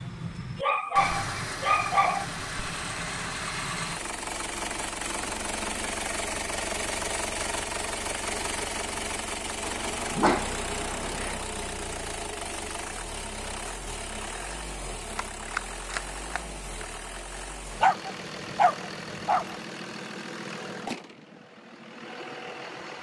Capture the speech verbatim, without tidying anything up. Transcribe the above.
(no speech)